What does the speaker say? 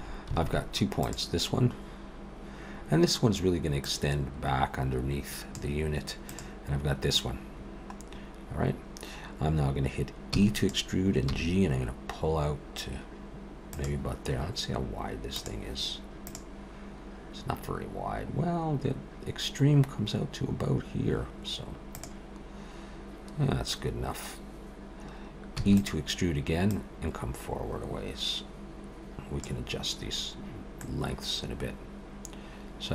I've got 2 points, this one, and this one's really going to extend back underneath the unit, and I've got this one. All right, I'm now going to hit E to extrude and G, and I'm going to pull out to maybe about there. Let's see how wide this thing is. It's not very wide. Well, the extreme comes out to about here, so yeah, that's good enough. E to extrude again and come forward a ways. We can adjust these lengths in a bit.